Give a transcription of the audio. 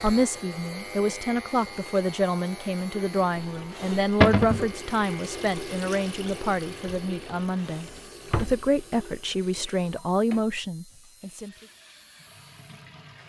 On this evening it was 10 o'clock before the gentlemen came into the drawing-room, and then Lord Rufford's time was spent in arranging the party for the meet on Monday. With a great effort she restrained all emotion, and simply...